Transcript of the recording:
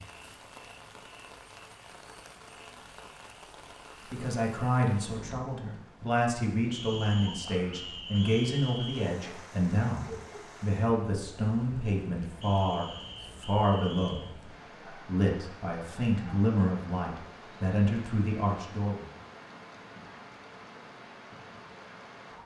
because I cried and so troubled her. At last he reached the landing stage, and gazing over the edge, and now beheld the stone pavement far, far below, lit by a faint glimmer of light that entered through the arched doorway.